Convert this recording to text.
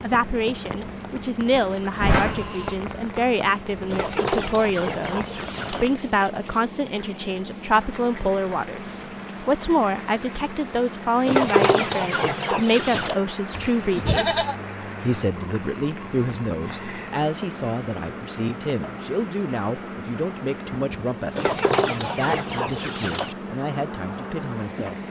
Evaporation, which is nil in the high Arctic regions and very active in the equatorial zones, brings about a constant interchange of tropical and polar waters. What's more, I've detected those falling and rising currents that make up the ocean's true breathing," he said deliberately through his nose, as he saw that I perceived him. "She'll do now, if you don't make too much rumpus." And with that he disappeared, and I had time to pity myself.